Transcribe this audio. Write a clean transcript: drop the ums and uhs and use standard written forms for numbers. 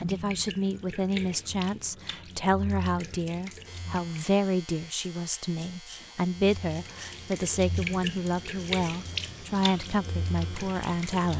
and if I should meet with any mischance, tell her how dear, how very dear she was to me, and bid her, for the sake of one who loved her well, try and comfort my poor Aunt Alice.